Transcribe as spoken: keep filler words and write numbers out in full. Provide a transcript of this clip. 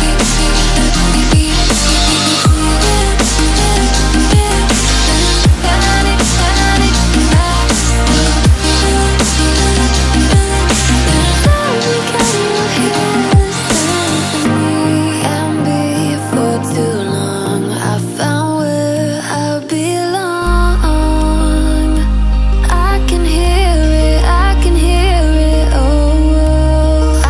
(no speech)